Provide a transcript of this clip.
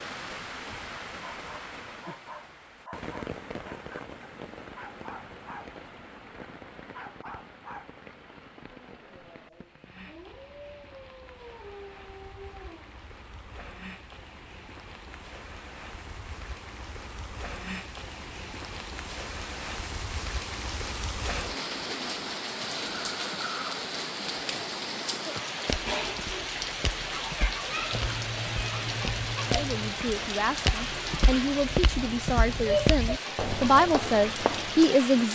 If you ask him, and he will teach you to be sorry for your sins. The Bible says he is